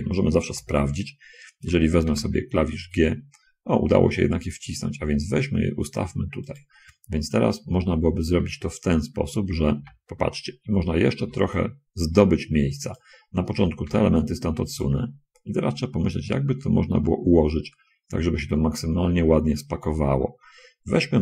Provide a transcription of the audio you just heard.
Możemy zawsze sprawdzić, jeżeli wezmę sobie klawisz G, udało się jednak je wcisnąć, a więc weźmy je, ustawmy tutaj. Więc teraz można byłoby zrobić to w ten sposób, że popatrzcie, można jeszcze trochę zdobyć miejsca. Na początku te elementy stąd odsunę i teraz trzeba pomyśleć, jakby to można było ułożyć, tak żeby się to maksymalnie ładnie spakowało. Weźmy